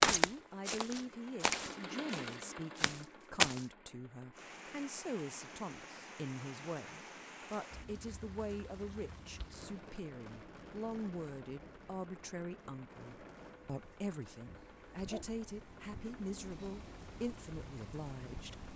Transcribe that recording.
He, I believe he is, generally speaking, kind to her, and so is Sir Thomas, in his way. But it is the way of a rich, superior, long-worded, arbitrary uncle. About everything. Agitated, happy, miserable, infinitely obliged.